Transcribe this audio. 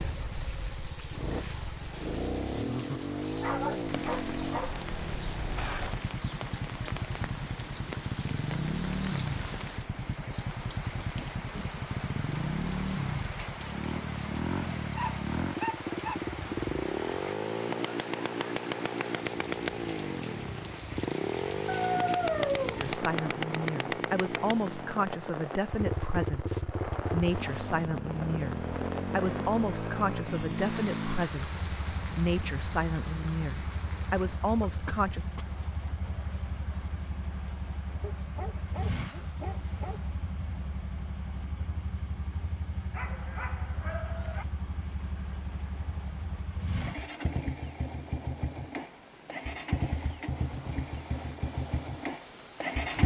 Silently near. I was almost conscious of a definite presence. Nature silently near. I was almost conscious of a definite presence. Nature silently near. I was almost conscious.